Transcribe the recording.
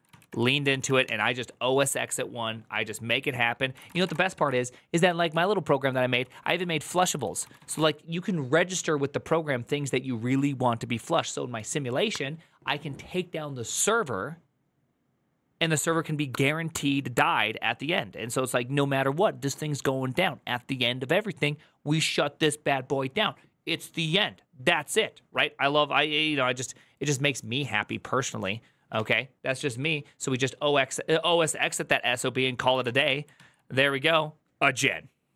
leaned into it, and I just OS exit one. I just make it happen. You know what the best part is that like my little program that I made, I even made flushables. So like you can register with the program things that you really want to be flushed. So in my simulation, I can take down the server, and the server can be guaranteed died at the end. And so it's like no matter what, this thing's going down. At the end of everything, we shut this bad boy down. It's the end. That's it, right? It just makes me happy personally. Okay, that's just me. So we just OS exit that SOB and call it a day. There we go. A gen.